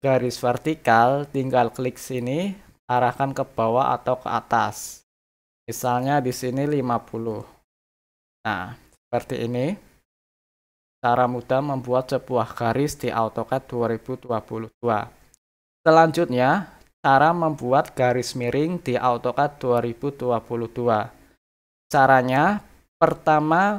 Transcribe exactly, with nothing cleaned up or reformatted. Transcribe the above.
garis vertikal, tinggal klik sini, arahkan ke bawah atau ke atas. Misalnya di sini lima puluh. Nah, seperti ini. Cara mudah membuat sebuah garis di AutoCAD dua ribu dua puluh dua. Selanjutnya, cara membuat garis miring di AutoCAD dua ribu dua puluh dua. Caranya, pertama